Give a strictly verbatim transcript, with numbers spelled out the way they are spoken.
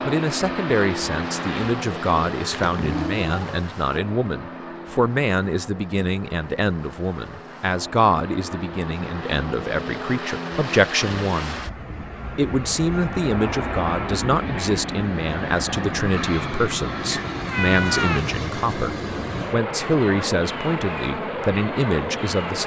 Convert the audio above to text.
But in a secondary sense, the image of God is found in man and not in woman. For man is the beginning and end of woman, as God is the beginning and end of every creature. Objection one. It would seem that the image of God does not exist in man as to the trinity of persons, man's image in copper, whence Hilary says pointedly that an image is of the